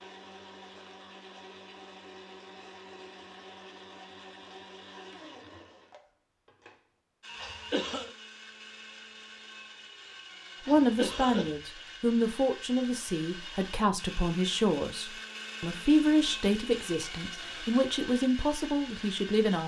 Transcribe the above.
One of the Spaniards, whom the fortune of the sea had cast upon his shores, from a feverish state of existence in which it was impossible that he should live in